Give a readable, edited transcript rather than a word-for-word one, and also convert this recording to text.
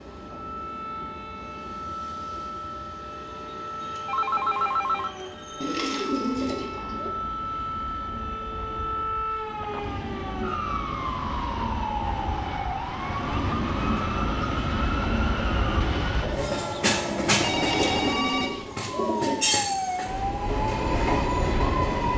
(no speech)